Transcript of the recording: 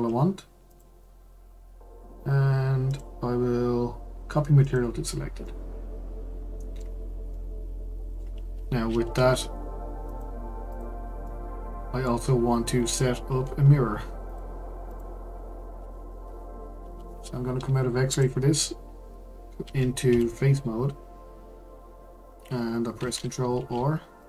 I want, and I will copy material to selected. Now with that, I also want to set up a mirror. So I'm going to come out of X-ray for this, into face mode, and I press Ctrl R